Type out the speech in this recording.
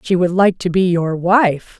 She would like to be your wife.